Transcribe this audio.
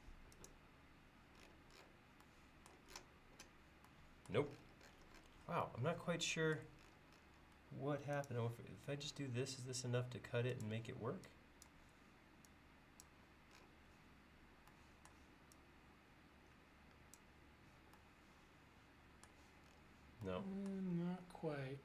Nope. Wow, I'm not quite sure what happened. Oh, if I just do this, is this enough to cut it and make it work? No. Not quite.